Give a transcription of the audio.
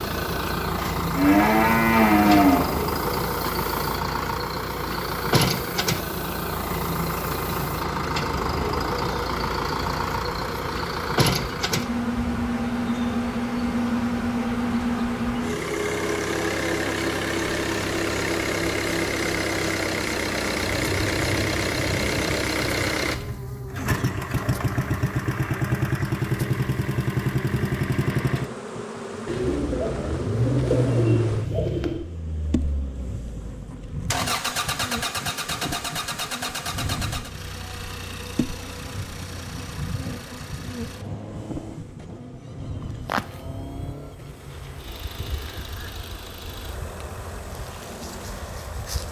(no speech)